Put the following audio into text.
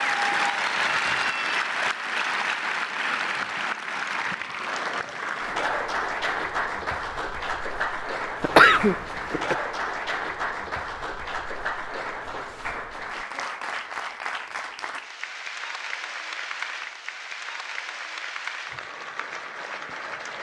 (no speech)